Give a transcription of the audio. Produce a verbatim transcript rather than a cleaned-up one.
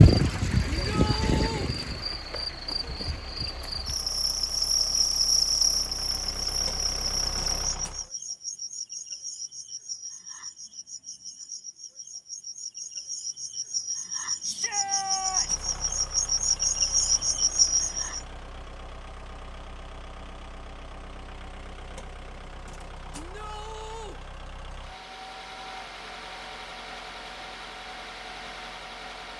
(no speech)